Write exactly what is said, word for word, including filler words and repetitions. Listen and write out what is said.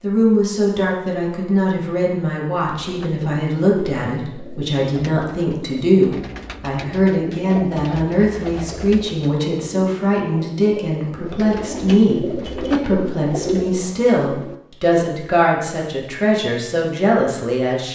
The room was so dark that I could not have read my watch even if I had looked at it, which I did not think to do. I heard again that unearthly screeching which had so frightened Dick and perplexed me. It perplexed me still. Doesn't guard such a treasure so jealously as